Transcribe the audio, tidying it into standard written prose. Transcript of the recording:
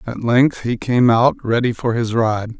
At length he came out, ready for his ride.